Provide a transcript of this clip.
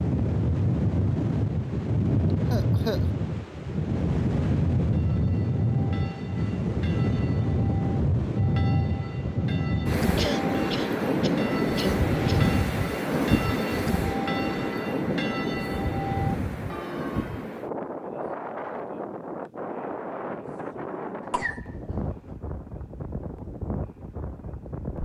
(no speech)